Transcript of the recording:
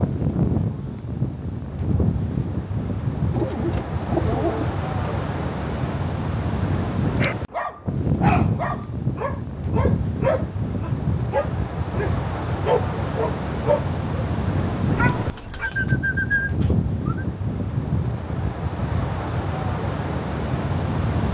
(no speech)